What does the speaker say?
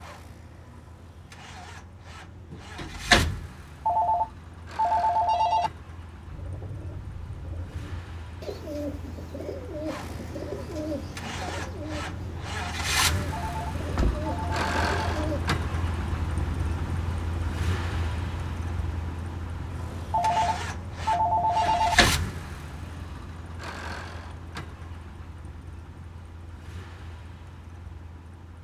(no speech)